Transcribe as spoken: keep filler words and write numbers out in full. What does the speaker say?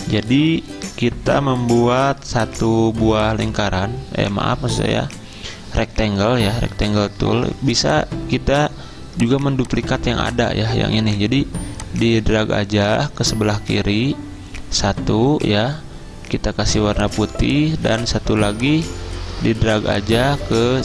Jadi kita membuat satu buah lingkaran, eh maaf maksud saya rectangle ya, rectangle tool. Bisa kita juga menduplikat yang ada ya, yang ini. Jadi di drag aja ke sebelah kiri satu ya, kita kasih warna putih, dan satu lagi di drag aja ke